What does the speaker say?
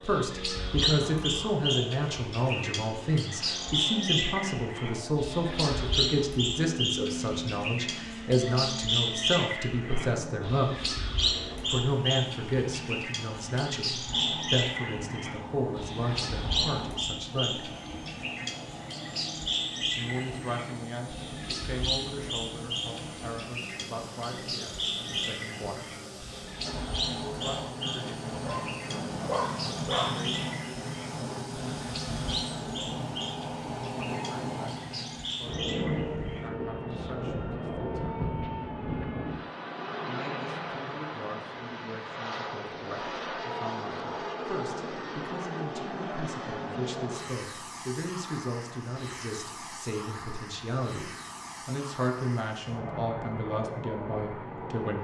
First, because if the soul has a natural knowledge of all things, it seems impossible for the soul so far to forget the existence of such knowledge as not to know itself to be possessed thereof. For no man forgets what he knows naturally, that for instance the whole is larger than the part and such like. The moon is rising again. It came over the shoulder of Erebus about 5 p.m. in the second quarter. First, because of the internal principle of which they spoke, the various results do not exist save in potentiality. And its hard to imagine that all can be lost again by the wind.